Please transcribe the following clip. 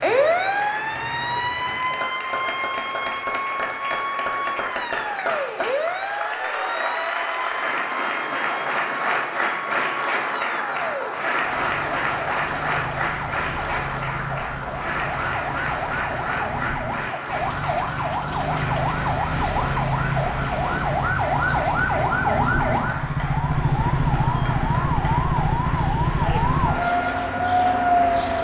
(no speech)